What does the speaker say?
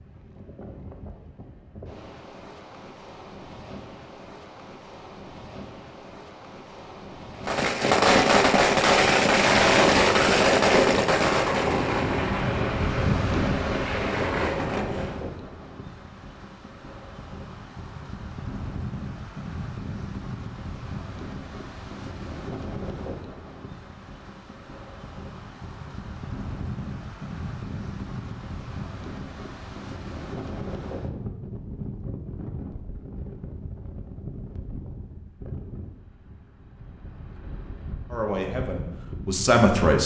Faraway heaven was Samothrace.